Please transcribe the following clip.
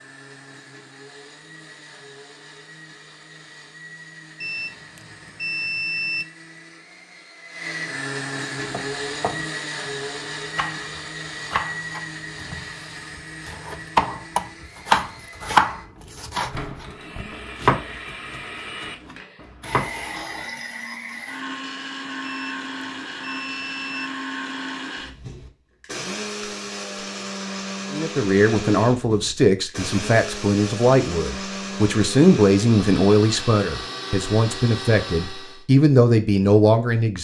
At the rear with an armful of sticks and some fat splinters of lightwood, which were soon blazing with an oily sputter, has once been effected, even though they be no longer in existence.